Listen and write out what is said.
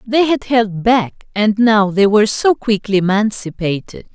They had held back, and now they were so quickly emancipated.